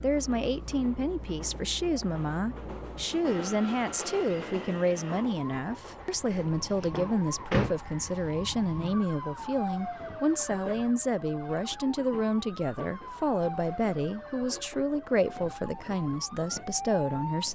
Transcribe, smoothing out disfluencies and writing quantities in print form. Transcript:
There's my 18-penny piece for shoes, Mamma. Shoes and hats, too, if we can raise money enough." Scarcely had Matilda given this proof of consideration and amiable feeling, when Sally and Zebby rushed into the room together, followed by Betty, who was truly grateful for the kindness thus bestowed on her sister.